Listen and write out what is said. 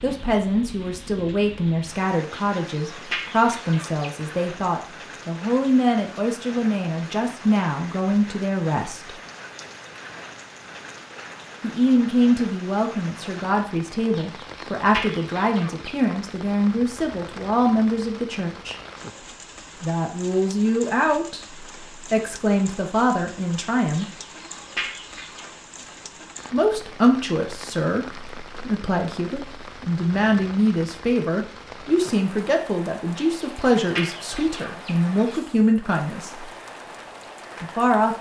Those peasants who were still awake in their scattered cottages crossed themselves as they thought, "The holy men at Oyster-le-Main are just now going to their rest." He even came to be welcome at Sir Godfrey's table, for after the dragon's appearance the Baron grew civil to all members of the church. "That rules you out," exclaimed the father in triumph. "Most unctuous, sir," replied Hubert, "in demanding me this favor. You seem forgetful that the juice of pleasure is sweeter than the milk of human kindness." The far-off